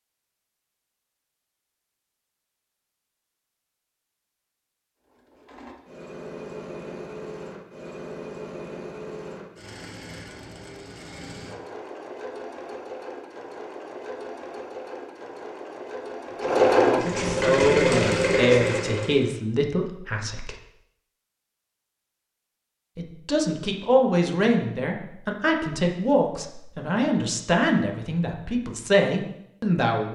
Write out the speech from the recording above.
To his little attic. It doesn't keep always raining there, and I can take walks, and I understand everything that people say. And thou